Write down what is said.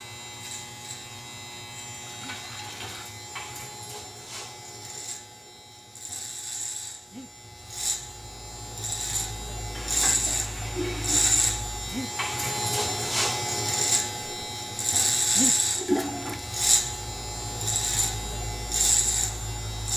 (no speech)